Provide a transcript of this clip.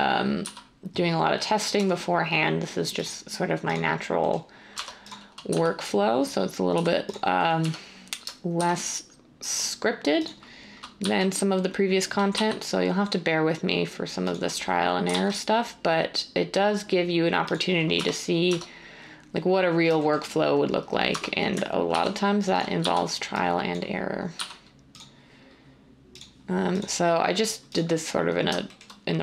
doing a lot of testing beforehand. This is just sort of my natural workflow, so it's a little bit less scripted than some of the previous content, so you'll have to bear with me for some of this trial and error stuff, but it does give you an opportunity to see like what a real workflow would look like, and a lot of times that involves trial and error. So I just did this sort of in the